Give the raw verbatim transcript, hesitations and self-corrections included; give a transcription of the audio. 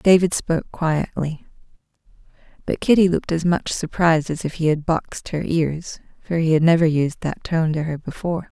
David spoke quietly. But Kitty looked as much surprised as if he had boxed her ears, for he had never used that tone to her before.